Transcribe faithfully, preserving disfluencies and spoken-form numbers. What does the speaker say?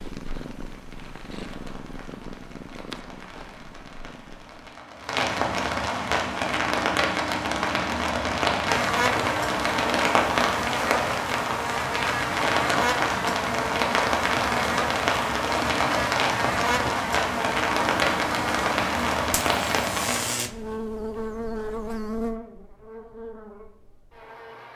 (no speech)